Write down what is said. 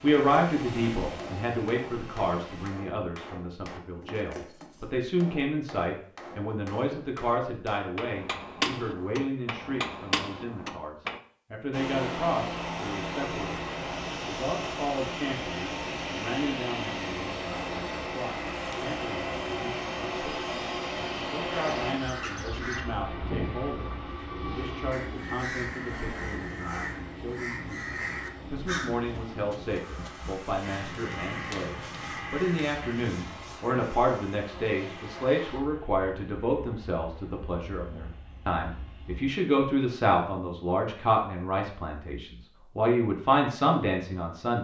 We arrived at the depot and had to wait for the cars to bring the others from the Sumterville jail. But they soon came in sight, and when the noise of the cars had died away, we heard wailing and shrieks from those in the cars. After they got across, they were separated. The dogs followed Champion and ran him down the road like a fly. Champion was released by Cook. Cook dog ran up and opened his mouth to take hold of him. He discharged the contents of the pistol in his mouth and killed him instantly. Christmas morning was held sacred, both by master and slave. But in the afternoon, or in a part of the next day, the slaves were required to devote themselves to the pleasure of their time. If you should go through the South on those large cotton and rice plantations, while you would find some dancing on Sunday,